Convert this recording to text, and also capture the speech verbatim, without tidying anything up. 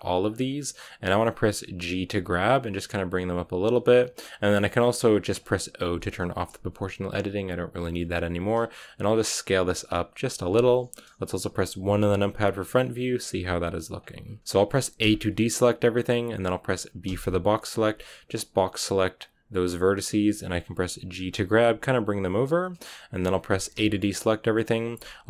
all of these, and I want to press G to grab and just kind of bring them up a little bit. And then I can also just press O to turn off the proportional editing. I don't really need that anymore. And I'll just scale this up just a little. Let's also press one on the numpad for front view, see how that is looking. So I'll press A to deselect everything, and then I'll press B for the box select, just box select those vertices, and I can press G to grab, kind of bring them over, and then I'll press A to deselect everything.